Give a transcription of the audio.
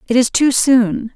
It is too soon.